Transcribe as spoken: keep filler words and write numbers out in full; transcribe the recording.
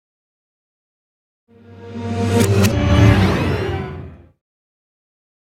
(no speech)